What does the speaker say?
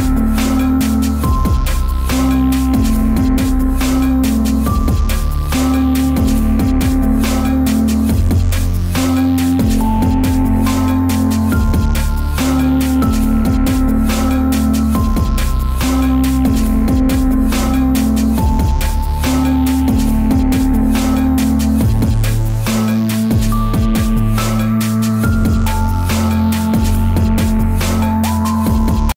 (no speech)